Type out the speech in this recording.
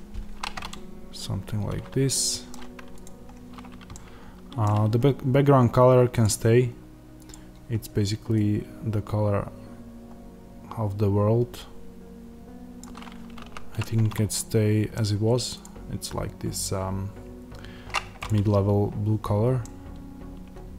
something like this. The background color can stay. It's basically the color of the world. I think it can stay as it was. It's like this mid-level blue color.